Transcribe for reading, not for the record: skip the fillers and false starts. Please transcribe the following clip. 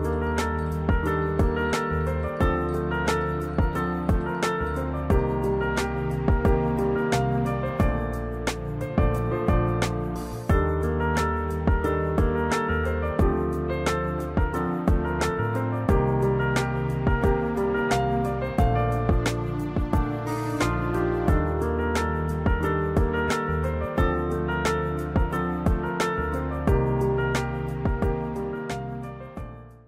(no speech)